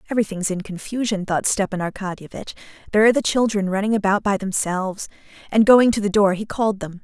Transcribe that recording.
"Everything's in confusion," thought Stepan Arkadyevitch. "There are the children running about by themselves." And going to the door, he called them.